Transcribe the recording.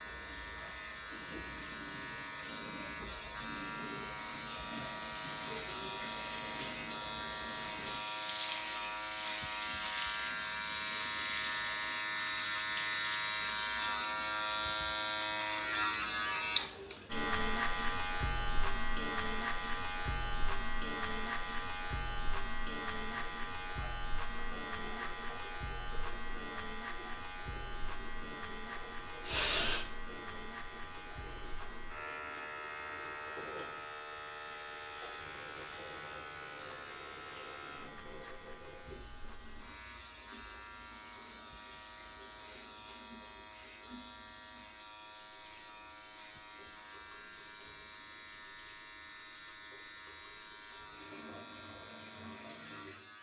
(no speech)